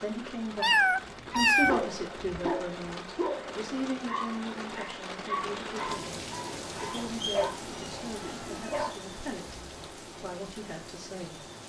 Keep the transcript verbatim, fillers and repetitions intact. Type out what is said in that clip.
Then he came back and stood opposite to her for a moment, receiving a general impression of her beautiful figure, before he dared to disturb it, perhaps to repel it, by what he had to say.